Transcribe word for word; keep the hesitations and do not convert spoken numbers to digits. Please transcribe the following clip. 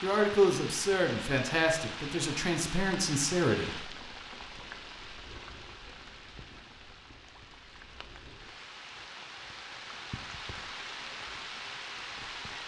The article is absurd and fantastic, but there's a transparent sincerity.